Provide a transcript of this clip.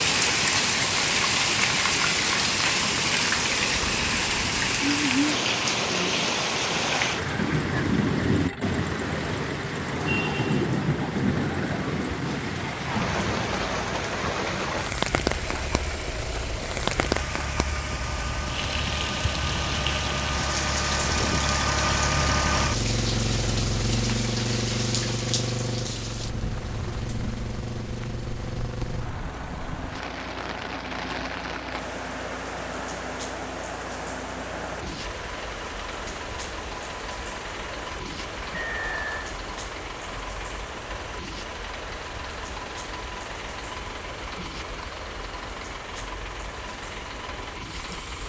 (no speech)